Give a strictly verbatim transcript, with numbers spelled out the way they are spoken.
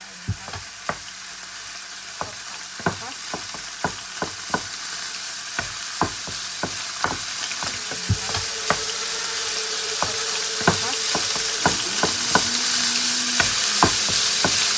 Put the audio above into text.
(no speech)